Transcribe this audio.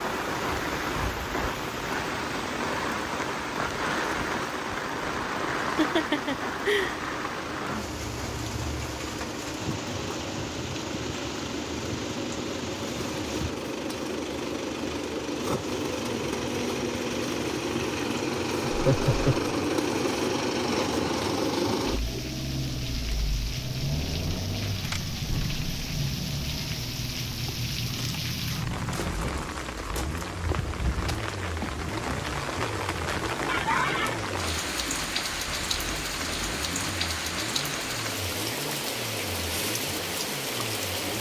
(no speech)